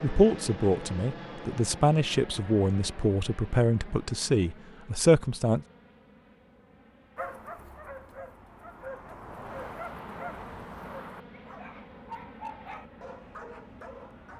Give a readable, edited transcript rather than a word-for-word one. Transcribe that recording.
Reports are brought to me that the Spanish ships of war in this port are preparing to put to sea, a circumstance